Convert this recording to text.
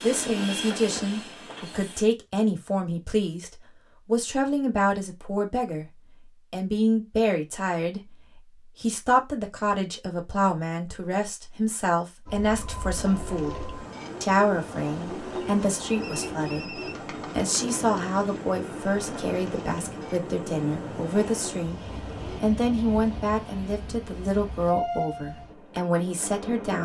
This famous magician, who could take any form he pleased, was traveling about as a poor beggar, and being very tired, he stopped at the cottage of a plowman to rest himself and asked for some food. A shower of rain, and the street was flooded. As she saw how the boy first carried the basket with their dinner over the stream, and then he went back and lifted the little girl over, and when he set her down,